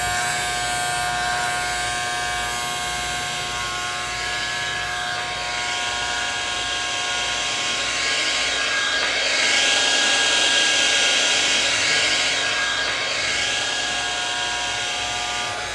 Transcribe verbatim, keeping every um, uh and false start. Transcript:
(no speech)